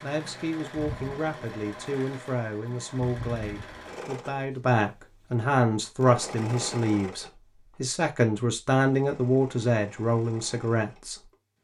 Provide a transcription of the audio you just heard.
Nevsky was walking rapidly to and fro in the small glade, with bowed back and hands thrust in his sleeves. His seconds were standing at the water's edge rolling cigarettes.